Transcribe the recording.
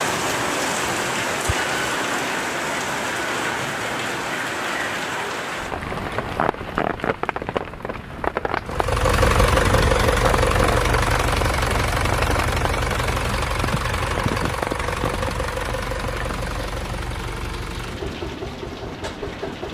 (no speech)